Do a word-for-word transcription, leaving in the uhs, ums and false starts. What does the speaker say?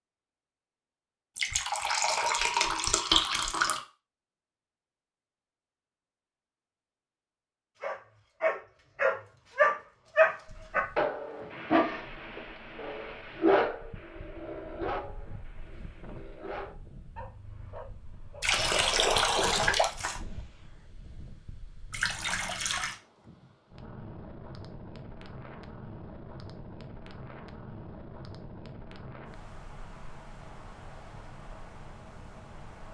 (no speech)